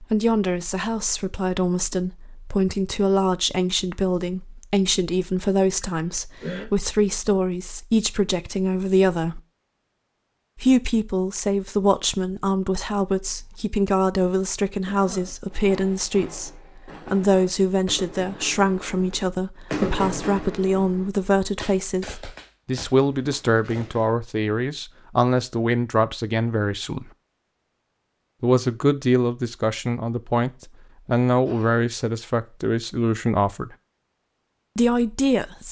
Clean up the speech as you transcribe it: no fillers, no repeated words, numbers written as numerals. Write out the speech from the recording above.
"And yonder is the house," replied Ormiston, pointing to a large ancient building, ancient even for those times, with 3 stories, each projecting over the other. Few people, save the watchmen armed with halberds, keeping guard over the stricken houses, appeared in the streets, and those who ventured there shrank from each other and passed rapidly on with averted faces. "This will be disturbing to our theories, unless the wind drops again very soon." There was a good deal of discussion on the point, and no very satisfactory solution offered. "The idea,"